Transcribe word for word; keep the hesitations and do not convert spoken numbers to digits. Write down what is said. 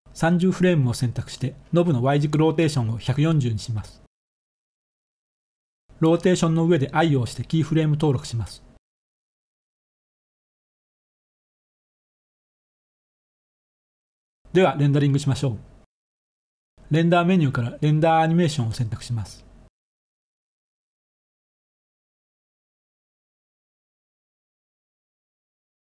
さんじゅうフレームを選択してノブの Y 軸ローテーションをひゃくよんじゅうにします。ローテーションの上で I を押してキーフレーム登録します。ではレンダリングしましょう。レンダーメニューからレンダーアニメーションを選択します。